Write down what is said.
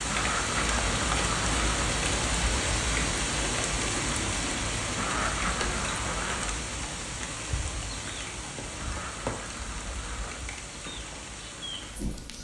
(no speech)